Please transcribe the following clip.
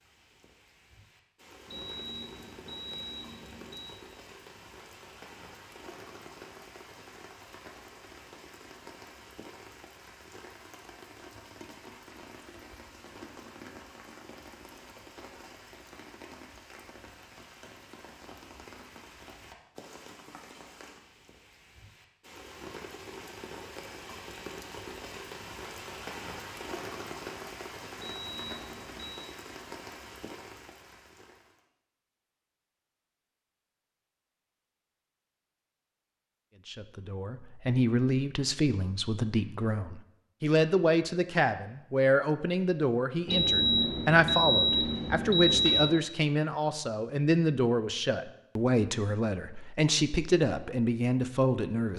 Shut the door, and he relieved his feelings with a deep groan. He led the way to the cabin, where, opening the door, he entered, and I followed, after which the others came in also, and then the door was shut. Away to her letter, and she picked it up and began to fold it nervously.